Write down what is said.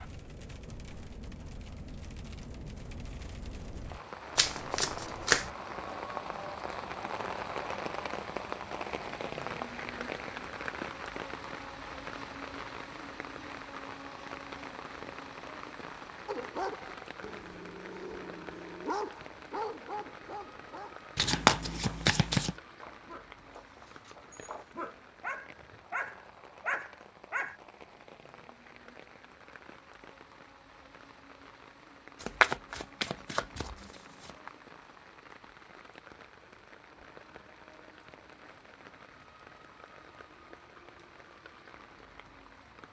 (no speech)